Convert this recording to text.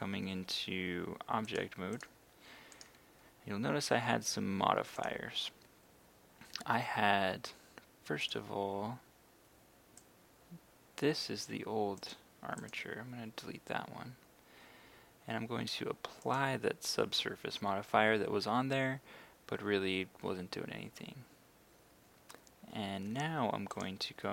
Coming into object mode, you'll notice I had some modifiers. I had, first of all, this is the old armature. I'm going to delete that one. And I'm going to apply that subsurface modifier that was on there, but really wasn't doing anything. And now I'm going to go